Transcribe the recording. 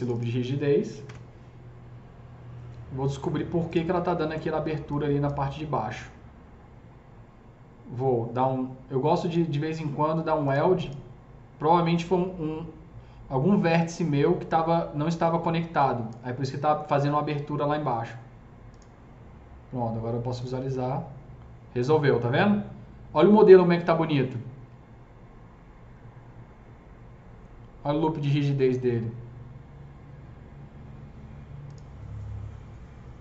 loop de rigidez. Vou descobrir por que ela está dando aquela abertura ali na parte de baixo. Vou dar eu gosto de vez em quando dar um weld. Provavelmente foi algum vértice meu que não estava conectado. Aí por isso que está fazendo uma abertura lá embaixo. Pronto, agora eu posso visualizar. Resolveu, tá vendo? Olha o modelo como é que tá bonito. Olha o loop de rigidez dele.